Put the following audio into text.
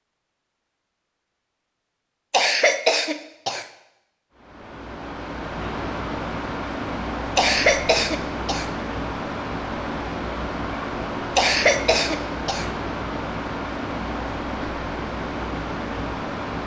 (no speech)